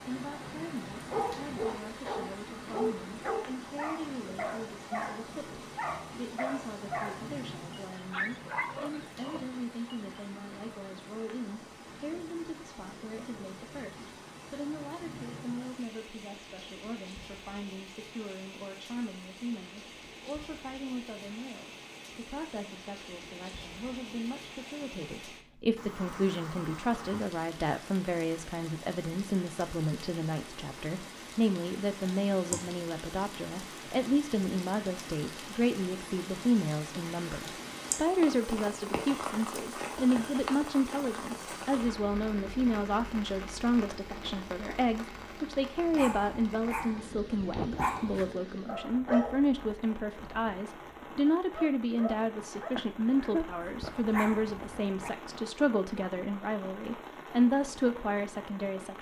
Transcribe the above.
In about 10 minutes, Ted brought the toy to Tom and carried it away to a distance of a foot. It then saw the 3 other shells lying near, and evidently thinking that they might likewise roll in, carried them to the spot where it had made the first. But in the latter case, the males never possessed special organs for finding, securing, or charming the females, or for fighting with other males. The process of sexual selection will have been much facilitated, if the conclusion can be trusted, arrived at from various kinds of evidence in the supplement to the 9th chapter, namely, that the males of many Lepidoptera, at least in the imago state, greatly exceed the females in number. Spiders are possessed of acute senses, and exhibit much intelligence. As is well known, the females often show the strongest affection for their eggs, which they carry about enveloped in a silken web, capable of locomotion, and furnished with imperfect eyes, do not appear to be endowed with sufficient mental powers for the members of the same sex to struggle together in rivalry, and thus to acquire secondary sexual